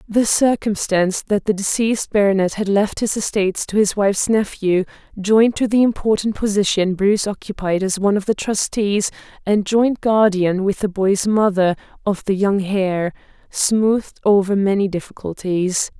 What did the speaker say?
The circumstance that the deceased baronet had left his estates to his wife's nephew, joined to the important position Bruce occupied as one of the trustees and joint guardian with the boy's mother of the young heir, smoothed over many difficulties.